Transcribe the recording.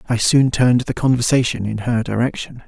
I soon turned the conversation in her direction.